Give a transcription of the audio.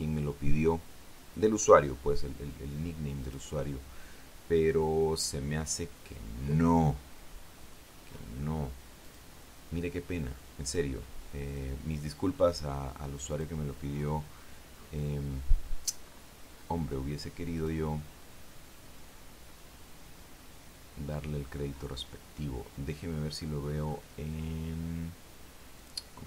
quien me lo pidió, del usuario, pues el nickname del usuario, pero se me hace que no. Mire qué pena, en serio. Mis disculpas al usuario que me lo pidió. Hombre, hubiese querido yo darle el crédito respectivo. Déjeme ver si lo veo en